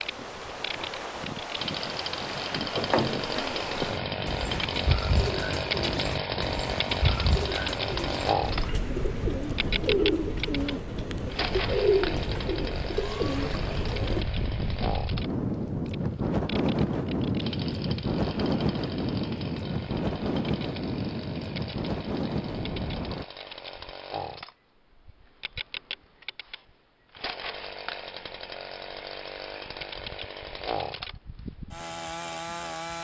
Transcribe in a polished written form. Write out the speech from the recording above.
(no speech)